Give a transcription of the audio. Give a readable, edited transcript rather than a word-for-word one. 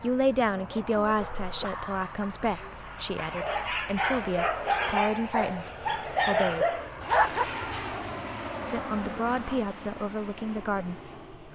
You lay down and keep your eyes tight shut till I comes back, she added, and Sylvia, tired and frightened, obeyed. Sit on the broad piazza overlooking the garden.